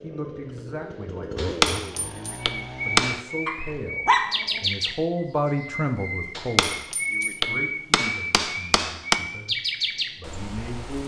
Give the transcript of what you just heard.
He looked exactly like Rosie, but he was so pale, and his whole body trembled with cold. Great heat of the but he made